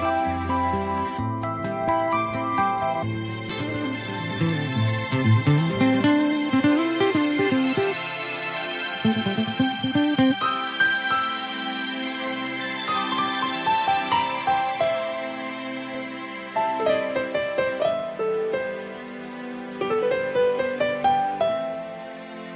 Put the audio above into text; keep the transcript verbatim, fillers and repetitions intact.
(no speech)